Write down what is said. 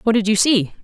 What did you see?